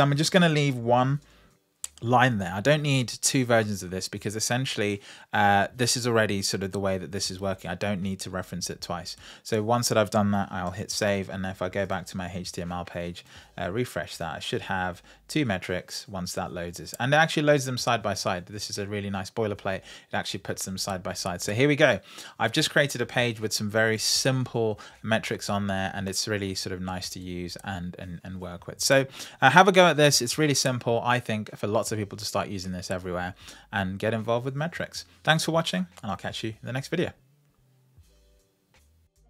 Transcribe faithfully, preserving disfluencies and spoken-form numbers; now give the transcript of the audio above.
I'm just going to leave one line there. I don't need two versions of this because essentially uh, this is already sort of the way that this is working. I don't need to reference it twice. So once that I've done that, I'll hit save, and if I go back to my H T M L page, uh, refresh that, I should have two metrics once that loads it. And it actually loads them side by side. This is a really nice boilerplate. It actually puts them side by side. So here we go. I've just created a page with some very simple metrics on there, and it's really sort of nice to use and and, and work with. So uh, have a go at this. It's really simple, I think, for lots of people to start using this everywhere and get involved with metrics. Thanks for watching, and I'll catch you in the next video.